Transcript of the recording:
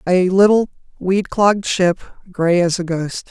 A little weed-clogged ship, gray as a ghost.